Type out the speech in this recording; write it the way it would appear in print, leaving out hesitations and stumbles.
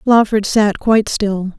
Lawford sat quite still.